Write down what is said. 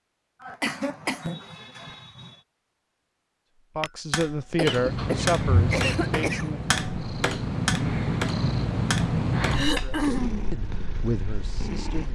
Boxes at the theater. Suppers. With her sister.